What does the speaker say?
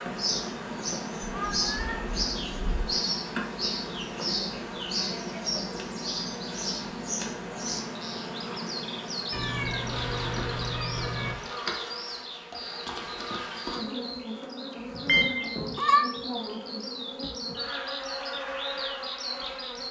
(no speech)